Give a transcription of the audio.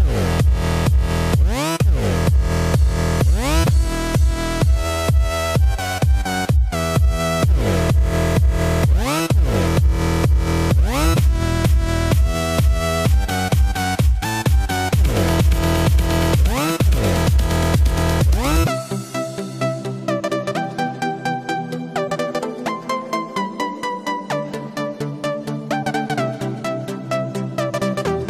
(no speech)